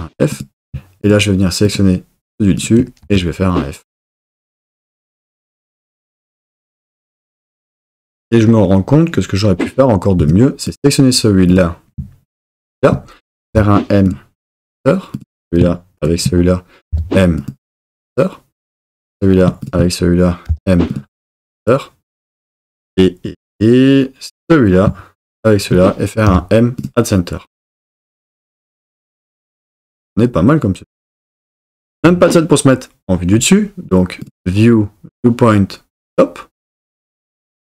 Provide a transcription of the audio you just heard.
un F. Et là, je vais venir sélectionner celui dessus et je vais faire un F. Et je me rends compte que ce que j'aurais pu faire encore de mieux, c'est sélectionner celui-là, là, faire un M, celui-là avec celui-là, M, celui-là avec celui-là, M, et celui-là avec celui-là, et faire un M add center. On est pas mal comme ça. Même pas de set pour se mettre en vue du dessus, donc view, viewpoint, top.